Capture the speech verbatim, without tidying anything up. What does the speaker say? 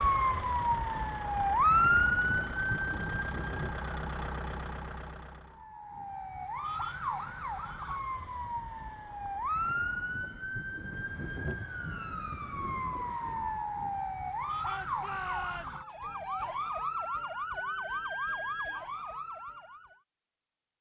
(no speech)